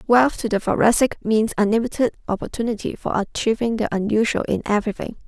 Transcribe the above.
Wealth to the thoracic means unlimited opportunity for achieving the unusual in everything.